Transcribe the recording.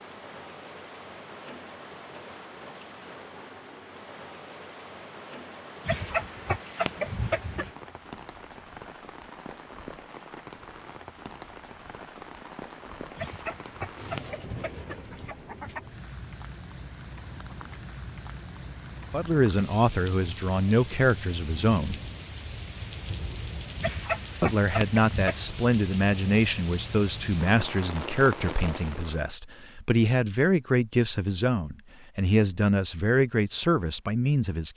Butler is an author who has drawn no characters of his own. Butler had not that splendid imagination which those two masters in character painting possessed, but he had very great gifts of his own, and he has done us very great service by means of his